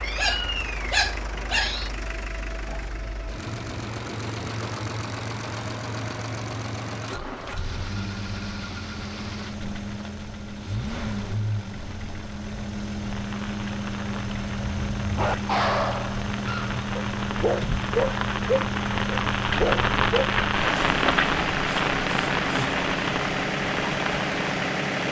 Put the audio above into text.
(no speech)